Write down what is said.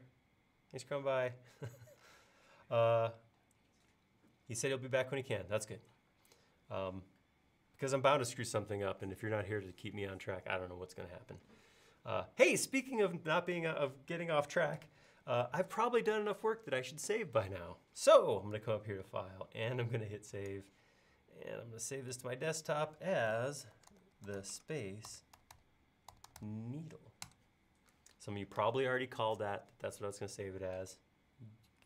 He's come by. He said he'll be back when he can. That's good. Because I'm bound to screw something up, and if you're not here to keep me on track, I don't know what's going to happen. Hey, speaking of getting off track, I've probably done enough work that I should save by now. So I'm going to come up here to File, and I'm going to hit Save, and I'm going to save this to my desktop as the Space Needle. Some of you probably already called that. That's what I was going to save it as.